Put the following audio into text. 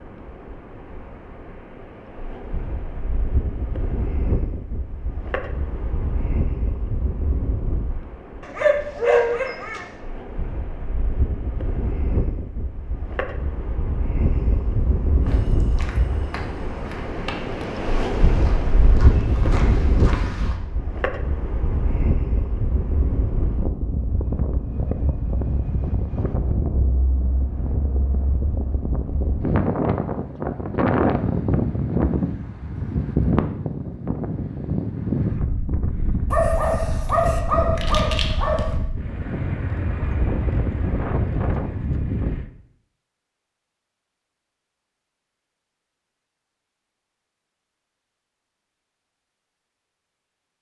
(no speech)